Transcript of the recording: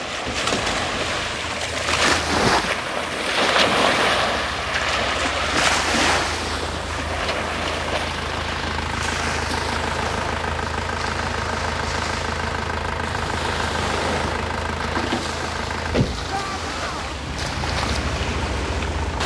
(no speech)